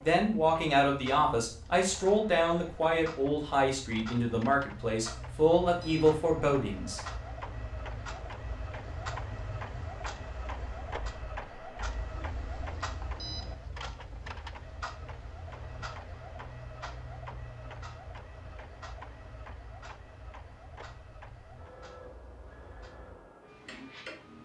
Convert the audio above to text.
Then, walking out of the office, I strolled down the quiet old high street into the marketplace, full of evil forebodings.